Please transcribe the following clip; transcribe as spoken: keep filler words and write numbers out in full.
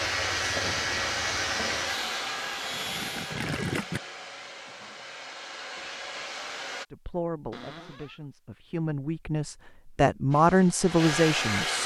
Deplorable exhibitions of human weakness that modern civilization